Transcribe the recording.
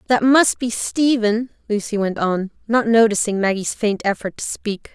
"That must be Stephen," Lucy went on, not noticing Maggie's faint effort to speak.